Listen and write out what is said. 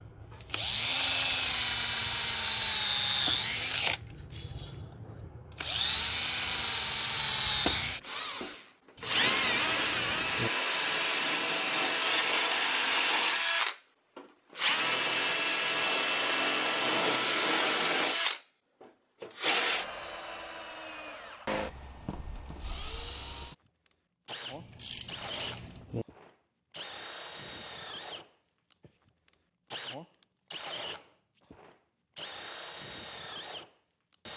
(no speech)